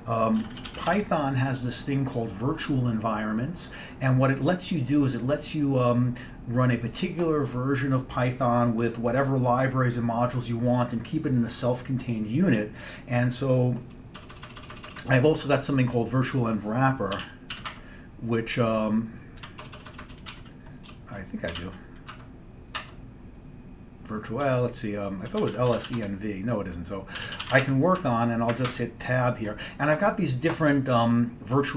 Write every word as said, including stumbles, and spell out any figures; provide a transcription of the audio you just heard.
Um, Python has this thing called virtual environments, and what it lets you do is it lets you um, run a particular version of Python with whatever libraries and modules you want and keep it in a self-contained unit. And so I've also got something called virtual env wrapper, which um, I think I do. Virtual, well, let's see, um, I thought it was L S E N V. No, it isn't. So I can work on, and I'll just hit tab here. And I've got these different um, virtual